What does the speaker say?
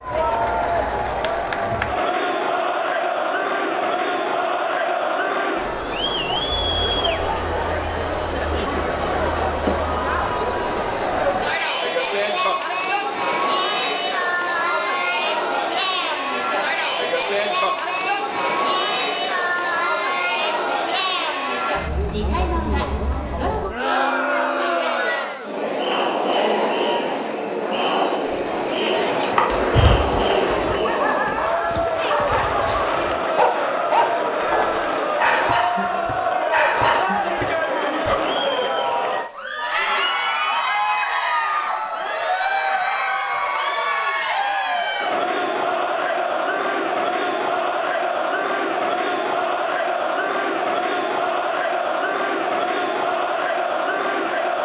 (no speech)